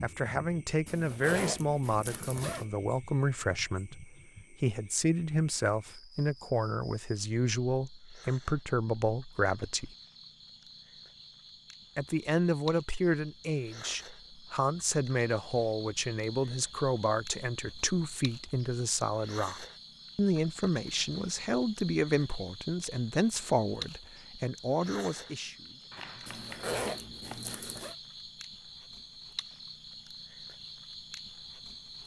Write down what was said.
After having taken a very small modicum of the welcome refreshment, he had seated himself in a corner with his usual imperturbable gravity. At the end of what appeared an age, Hans had made a hole which enabled his crowbar to enter 2 feet into the solid rock. The information was held to be of importance, and thenceforward an order was issued.